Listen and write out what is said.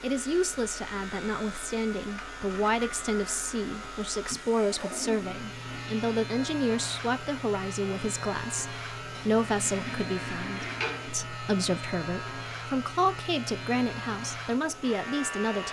It is useless to add that notwithstanding the wide extent of sea which the explorers could survey, and though the engineer swept the horizon with his glass, no vessel could be found, observed Herbert. From Claw Cave to Granite House, there must be at least another